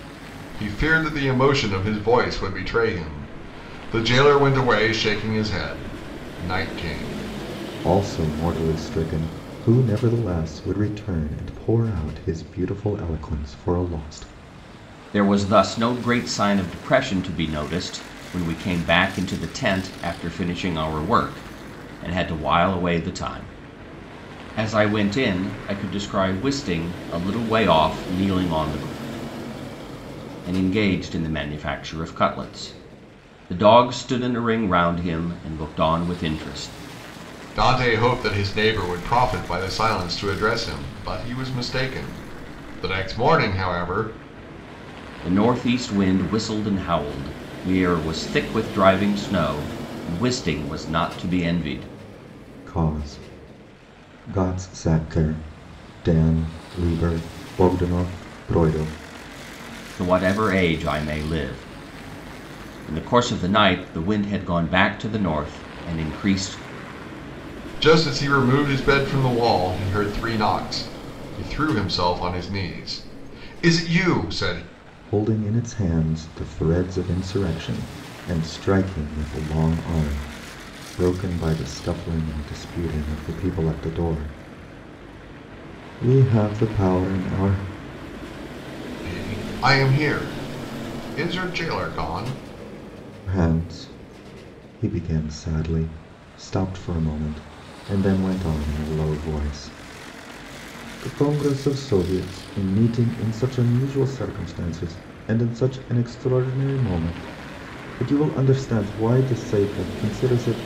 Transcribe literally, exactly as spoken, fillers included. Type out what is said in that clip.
He feared that the emotion of his voice would betray him. The jailer went away, shaking his head. Night came. Also mortally stricken, who nevertheless would return and pour out his beautiful eloquence for a lost. There was thus no great sign of depression to be noticed when we came back into the tent after finishing our work, and had to while away the time. As I went in, I could descry Wisting a little way off, kneeling on the ground, and engaged in the manufacture of cutlets. The dogs stood in a ring round him and looked on with interest. Dante hoped that his neighbor would profit by the silence to address him, but he was mistaken. The next morning, however, the northeast wind whistled and howled. The air was thick with driving snow, and Wisting was not to be envied. Cause. Gotz Sackler, Dan, Lieber, Bogdanov, Broidel. To whatever age I may live. In the course of the night, the wind had gone back to the north and increased. Just as he removed his bed from the wall, he heard three knocks. He threw himself on his knees. "Is it you?" said he, holding in its hands the threads of insurrection, and striking with a long arm, broken by the scuffling and disputing of the people at the door. "We have the power in our..." "I am here. Is your jailer gone?" "Hands," he began sadly, stopped for a moment, and then went on in a low voice. "The Congress of Soviets, in meeting in such unusual circumstances and in such an extraordinary moment, that you will understand why the Tseka considers it